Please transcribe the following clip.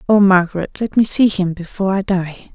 Oh, Margaret, let me see him before I die.